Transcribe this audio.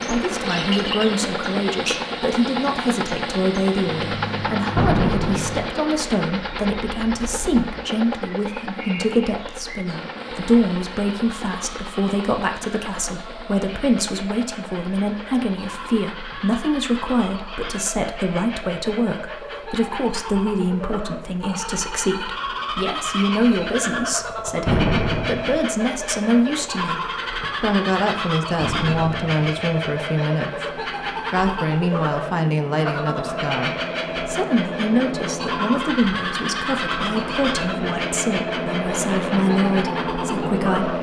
By this time he had grown so courageous that he did not hesitate to obey the order, and hardly had he stepped on the stone than it began to sink gently with him into the depths below. The dawn was breaking fast before they got back to the castle, where the prince was waiting for them in an agony of fear. Nothing is required but to set the right way to work. But of course the really important thing is to succeed. "Yes, you know your business," said he, "but birds' nests are no use to me." Connor got up from his desk and walked around his room for a few minutes, Rathbury meanwhile finding and lighting another cigar. Suddenly he noticed that one of the windows was covered by a curtain of white silk. "Know myself, my lord," said Quick-Eye.